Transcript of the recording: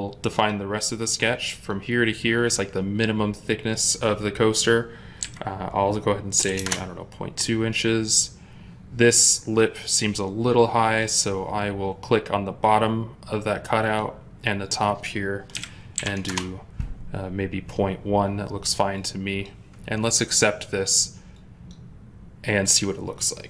define the rest of the sketch. From here to here is like the minimum thickness of the coaster. I'll go ahead and say, I don't know, 0.2 inches. This lip seems a little high, so I will click on the bottom of that cutout and the top here and do maybe 0.1. That looks fine to me. And let's accept this and see what it looks like.